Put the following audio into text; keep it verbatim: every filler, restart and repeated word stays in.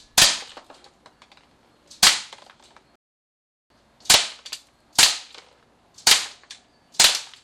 (no speech)